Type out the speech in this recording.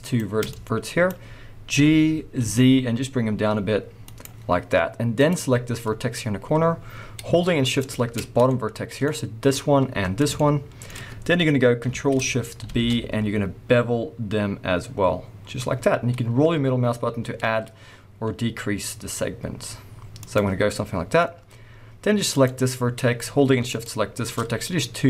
two verts here, G, Z, and just bring them down a bit like that. And then select this vertex here in the corner, holding and shift select this bottom vertex here, so this one and this one. Then you're going to go Control-Shift-B and you're going to bevel them as well, just like that. And you can roll your middle mouse button to add or decrease the segments. So I'm going to go something like that. Then just select this vertex, holding and shift select this vertex, so just two